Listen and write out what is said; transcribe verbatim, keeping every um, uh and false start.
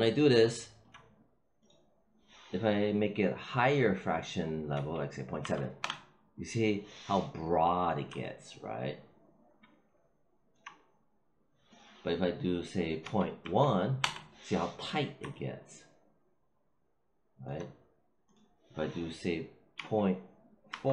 When I do this, if I make it higher fraction level, like say zero point seven, you see how broad it gets, right? But if I do say zero point one, see how tight it gets, right? If I do say zero point